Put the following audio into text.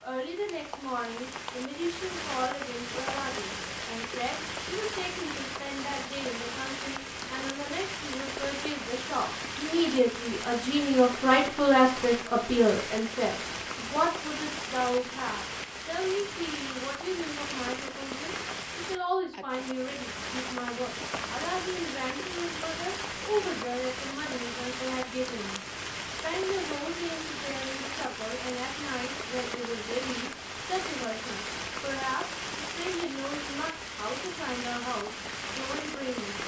Early the next morning, the magician called again for Aladdin and said he would take him to spend that day in the country and on the next he would purchase the shop. Immediately a genie of frightful aspect appeared and said, "What wouldst thou have? Tell me freely what you think of my proposal. You shall always find me ready to keep my word." Aladdin ran to his mother, overjoyed at the money his uncle had given him. Spent the whole day in preparing the supper, and at night, when it was ready, said to her son, "Perhaps the stranger knows not how to find our house. Go and bring him."